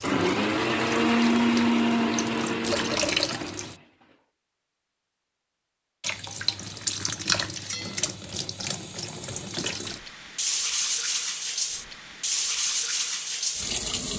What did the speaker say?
(no speech)